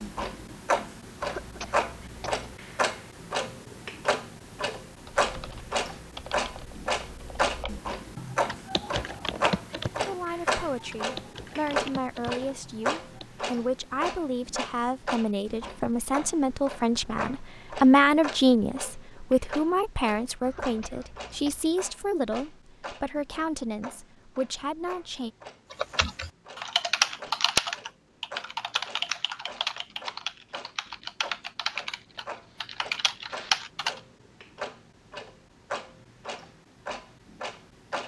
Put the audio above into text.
The line of poetry, learned in my earliest youth, and which I believe to have emanated from a sentimental Frenchman, a man of genius, with whom my parents were acquainted. She ceased for little, but her countenance, which had not changed,